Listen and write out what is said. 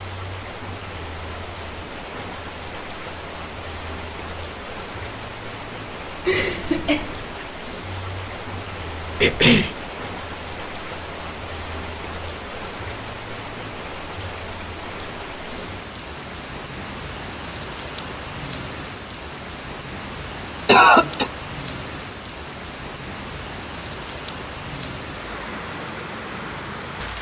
(no speech)